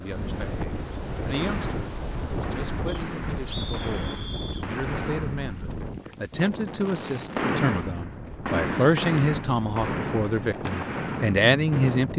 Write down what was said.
the other spectators, and a youngster, who was just quitting the condition of a boy to enter the state of manhood, attempted to assist the termagant by flourishing his tomahawk before their victim, and adding his empty